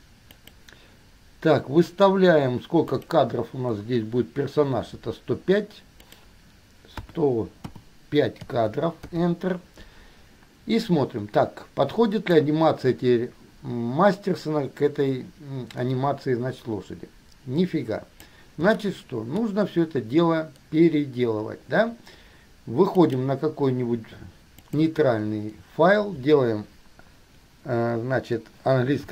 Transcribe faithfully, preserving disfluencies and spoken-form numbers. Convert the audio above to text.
Так, выставляем, сколько кадров у нас здесь будет персонаж. Это сто пять. сто пять кадров. Enter. И смотрим. Так, подходит ли анимация теперь Мастерсона к этой анимации, значит, лошади? Нифига. Значит, что? Нужно все это дело переделывать, да? Выходим на какой-нибудь нейтральный файл, делаем, э, значит, английское